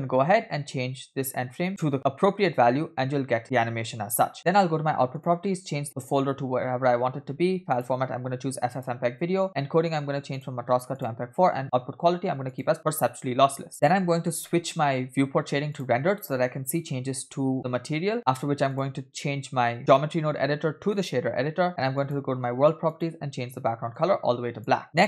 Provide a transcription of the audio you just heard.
Go ahead and change this end frame to the appropriate value and you'll get the animation as such. Then I'll go to my output properties, change the folder to wherever I want it to be. File format, I'm going to choose FFmpeg video. Encoding, I'm going to change from Matroska to MPEG-4, and output quality, I'm going to keep as perceptually lossless. Then I'm going to switch my viewport shading to rendered so that I can see changes to the material, after which I'm going to change my geometry node editor to the shader editor, and I'm going to go to my world properties and change the background color all the way to black. Next,